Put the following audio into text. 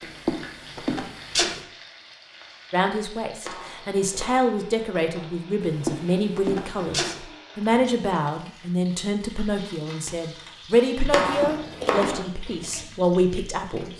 round his waist, and his tail was decorated with ribbons of many brilliant colours. The manager bowed and then turned to Pinocchio and said, "Ready, Pinocchio?" left in peace while we picked apples.